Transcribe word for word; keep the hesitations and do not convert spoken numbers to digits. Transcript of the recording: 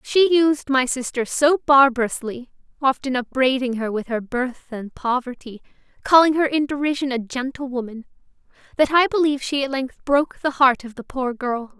She used my sister so barbarously, often upbraiding her with her birth and poverty, calling her in derision a gentlewoman, that I believe she at length broke the heart of the poor girl.